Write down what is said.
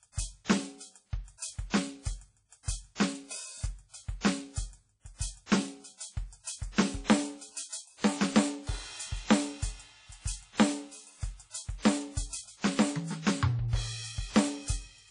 (no speech)